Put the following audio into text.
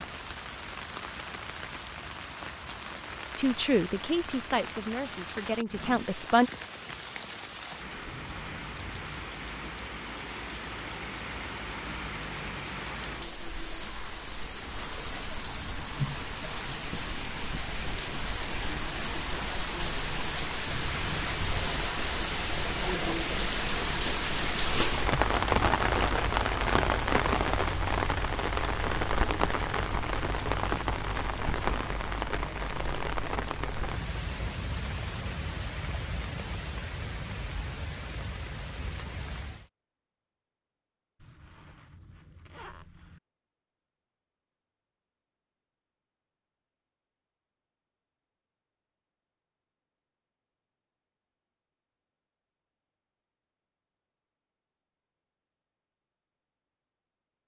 Too true, the case he cites of nurses forgetting to count the sponge.